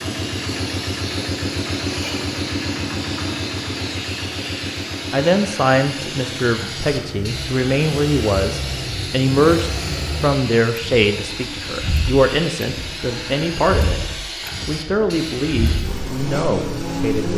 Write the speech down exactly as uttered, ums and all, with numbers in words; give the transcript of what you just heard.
I then signed Mister Peggotty to remain where he was, and emerged from their shade to speak to her. You are innocent of any part of it. We thoroughly believe you know, stated